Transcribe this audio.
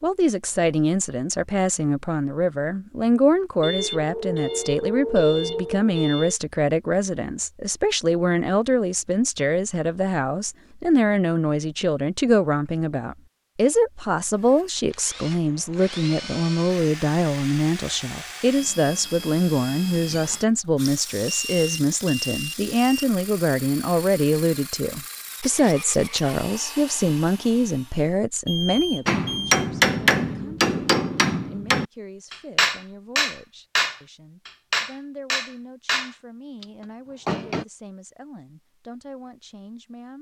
While these exciting incidents are passing upon the river, Llangorren Court is wrapped in that stately repose, becoming an aristocratic residence, especially where an elderly spinster is head of the house and there are no noisy children to go romping about. "Is it possible?" she exclaims, looking at the ormolu dial on the mantel-shelf. It is thus with Llangorren, whose ostensible mistress is Miss Linton, the aunt and legal guardian already alluded to. "Besides," said Charles, "you have seen monkeys and parrots and many other creatures, and many curious fish on your voyage. Then there will be no change for me, and I wish to give the same as Ellen. Don't I want change, ma'am?"